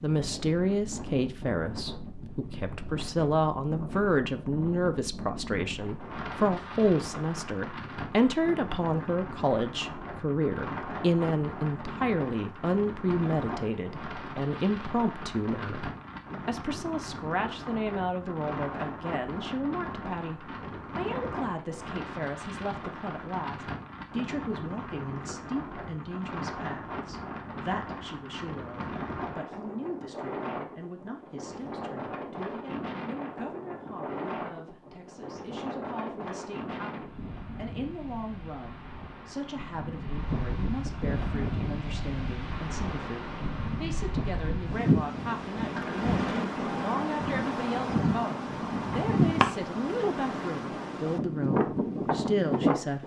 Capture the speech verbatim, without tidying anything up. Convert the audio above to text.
The mysterious Kate Ferris, who kept Priscilla on the verge of nervous prostration for a whole semester, entered upon her college career in an entirely unpremeditated and impromptu manner. As Priscilla scratched the name out of the rollbook again, she remarked to Patty, "I am glad this Kate Ferris has left the club at last." Dietrich was walking in steep and dangerous paths. That she was sure of, but he knew the street road and would not his steps turn right to it again. When Governor Hobby of Texas issues a call for the state capitol, and in the long run, such a habit of inquiry must bear fruit in understanding and sympathy. They sit together in the Red Rock half the night and more, long after everybody else is gone. There they sit in a little back room, filled the room. Still, she said,